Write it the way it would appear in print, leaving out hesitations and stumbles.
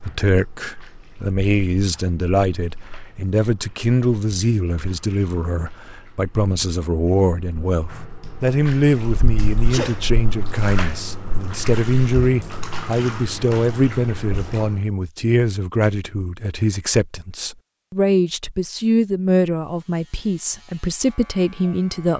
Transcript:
The Turk, amazed and delighted, endeavoured to kindle the zeal of his deliverer by promises of reward and wealth. Let him live with me in the interchange of kindness, and instead of injury, I would bestow every benefit upon him with tears of gratitude at his acceptance. Rage to pursue the murderer of my peace and precipitate him into the